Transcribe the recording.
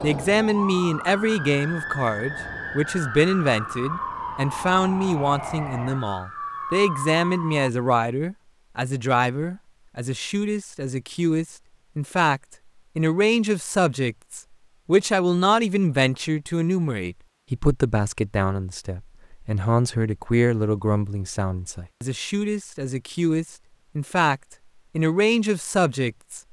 examined me in every game of cards which has been invented, and found me wanting in them all. They examined me as a rider, as a driver, as a shootist, as a cueist, in fact, in a range of subjects which I will not even venture to enumerate. He put the basket down on the step, and Hans heard a queer little grumbling sound inside. As a shootist, as a cueist, in fact, in a range of subjects